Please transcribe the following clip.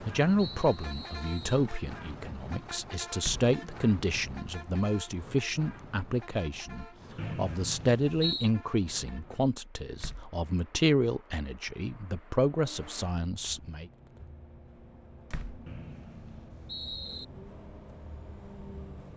The general problem of utopian economics is to state the conditions of the most efficient application of the steadily increasing quantities of material energy the progress of science makes.